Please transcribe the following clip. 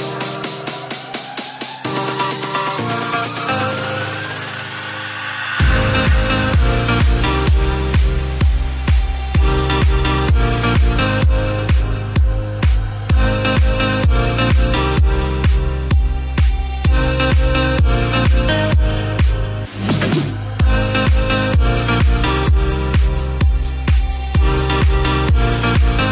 (no speech)